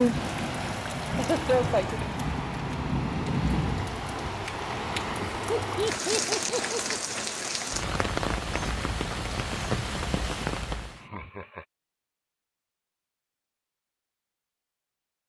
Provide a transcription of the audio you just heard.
(no speech)